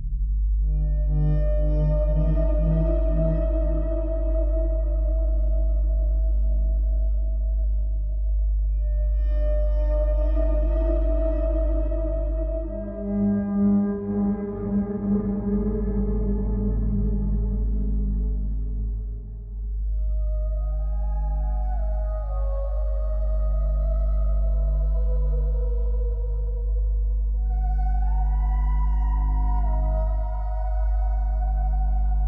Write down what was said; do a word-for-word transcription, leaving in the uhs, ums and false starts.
(no speech)